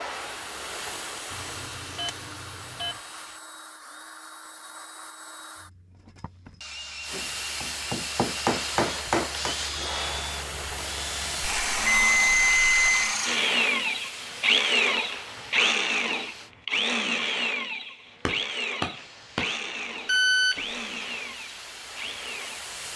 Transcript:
(no speech)